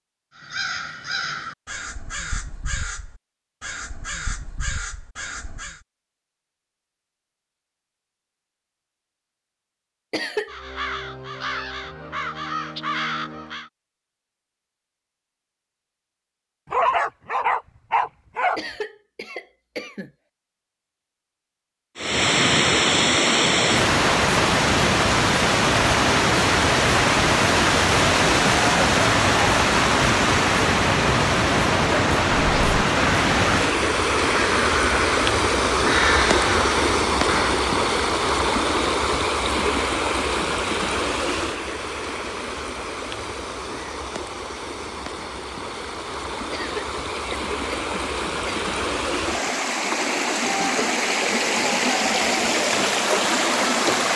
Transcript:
(no speech)